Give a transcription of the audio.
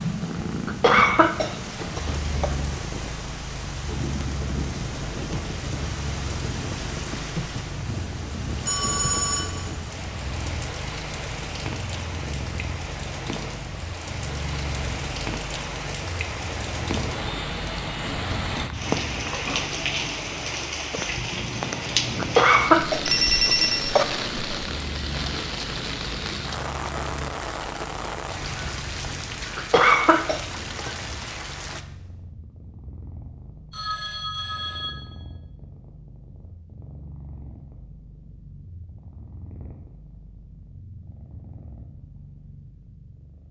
(no speech)